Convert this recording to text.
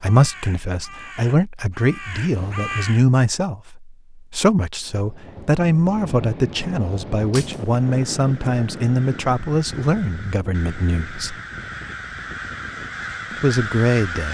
I must confess, I learnt a great deal that was new myself, so much so that I marveled at the channels by which one may sometimes in the metropolis learn government news. It was a grey day.